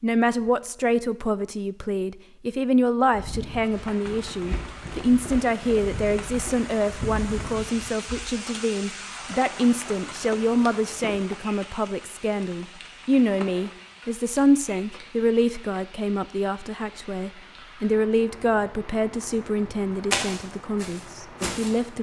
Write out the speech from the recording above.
No matter what strait or poverty you plead, if even your life should hang upon the issue, the instant I hear that there exists on earth one who calls himself Richard Devine, that instant shall your mother's shame become a public scandal. You know me. As the sun sank, the relief guard came up the after hatchway, and the relieved guard prepared to superintend the descent of the convicts. He left the